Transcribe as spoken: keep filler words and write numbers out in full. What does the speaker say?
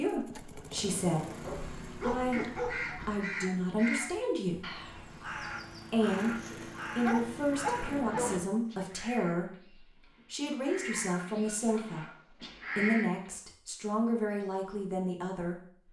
You, she said. I, I do not understand you. And in her first paroxysm of terror, she had raised herself from the sofa. In the next, stronger very likely than the other,